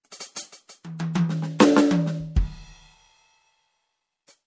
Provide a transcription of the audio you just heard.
(no speech)